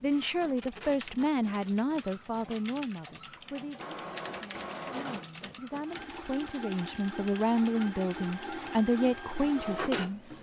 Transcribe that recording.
Then surely the first man had neither father nor mother, for the examined the quaint arrangements of the rambling building, and their yet quainter fittings.